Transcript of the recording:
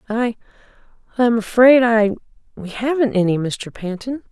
I'm afraid we haven't any, Mr. Panton.